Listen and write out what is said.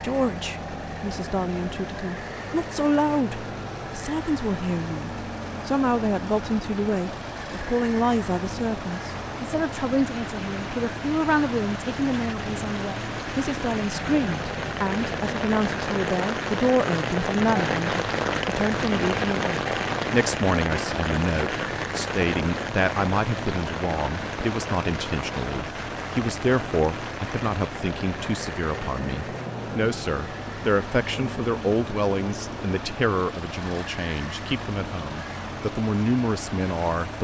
"George," Mrs. Darling entreated him, "not so loud. The servants will hear you." Somehow they had got into the way of calling Liza the servants. Instead of troubling to answer him, Peter flew around the room, taking the man and Liza on the way. Mrs. Darling screamed, and as he pronounced that she would obey, the door opened and Nanna entered, returned from a week in Italy. Next morning I sent him a note, stating that I might have been in the wrong, but it was not intentionally. He was therefore, I could not help thinking, too severe upon me. No, sir. Their affection for their old dwellings and the terror of a general change keep them at home. That the more numerous men are, the